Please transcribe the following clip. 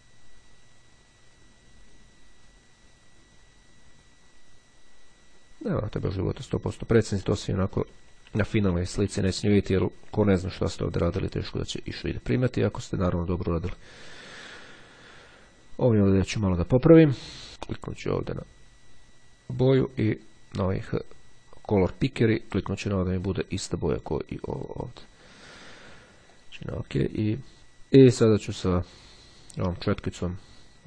Nema tebe života 100%. Predsjednici to svi onako na finalnoj slici ne smiju vidjeti, jer ko ne zna šta ste ovdje radili, teško da će išta ide primati, ako ste naravno dobro radili. Ovdje ovdje ću malo da popravim. Kliknut ću ovdje na boju i na ovih color pickeri. Kliknut ću na ovo da mi bude ista boja kao i ovo ovdje. Znači na OK. I sada ću sa ovom četkicom